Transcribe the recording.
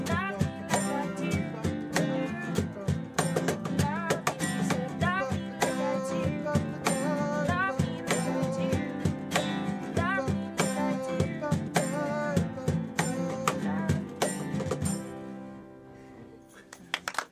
(no speech)